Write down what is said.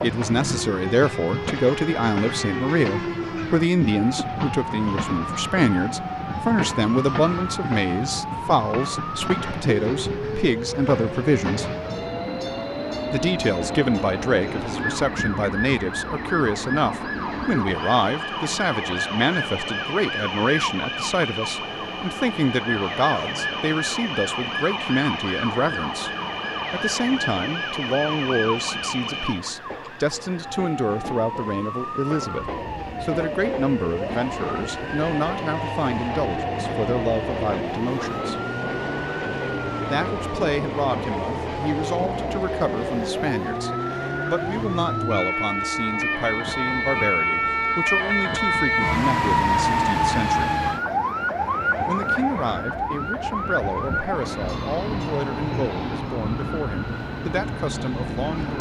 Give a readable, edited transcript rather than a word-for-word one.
It was necessary, therefore, to go to the island of St. Maria, where the Indians, who took the Englishmen for Spaniards, furnished them with abundance of maize, fowls, sweet potatoes, pigs, and other provisions. The details given by Drake of his reception by the natives are curious enough. When we arrived, the savages manifested great admiration at the sight of us, and thinking that we were gods, they received us with great humanity and reverence. At the same time, to long wars succeeds a peace, destined to endure throughout the reign of Elizabeth, so that a great number of adventurers know not how to find indulgence for their love of violent emotions. That which play had robbed him of, he resolved to recover from the Spaniards, but we will not dwell upon the scenes of piracy and barbarity, which are only too frequently met with in the 16th century. When the king arrived, a rich umbrella or parasol all embroidered in gold was borne before him, with that custom of long